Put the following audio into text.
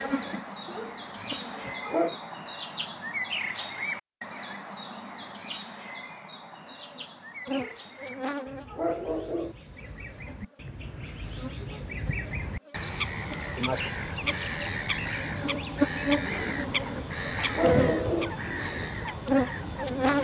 (no speech)